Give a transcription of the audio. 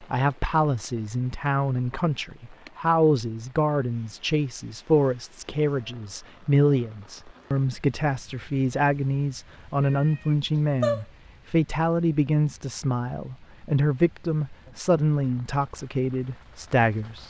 I have palaces in town and country, houses, gardens, chases, forests, carriages, millions. Storms, catastrophes, agonies on an unflinching man. Fatality begins to smile, and her victim, suddenly intoxicated, staggers.